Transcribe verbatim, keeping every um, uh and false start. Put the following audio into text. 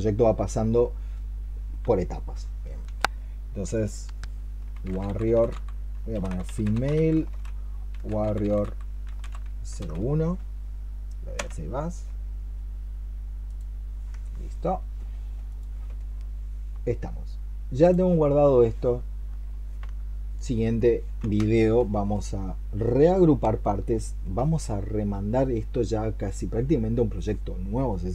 El proyecto va pasando por etapas. Bien. Entonces, warrior, voy a poner female, warrior cero uno, le voy a decir vas. Listo. Estamos. Ya tengo guardado esto. Siguiente video vamos a reagrupar partes, vamos a remandar esto ya casi prácticamente un proyecto nuevo.